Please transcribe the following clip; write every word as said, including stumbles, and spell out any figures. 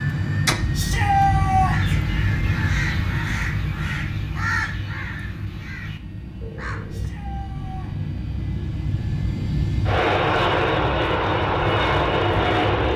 (no speech)